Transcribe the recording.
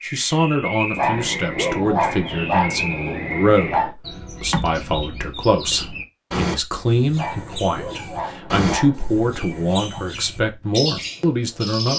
She sauntered on a few steps toward the figure advancing along the road. The spy followed her close. "It is clean and quiet. I'm too poor to want or expect more. Abilities that are not